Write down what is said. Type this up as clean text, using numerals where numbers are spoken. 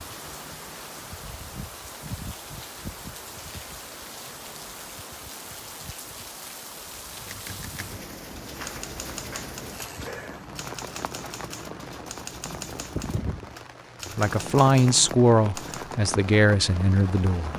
Like a flying squirrel as the garrison entered the door.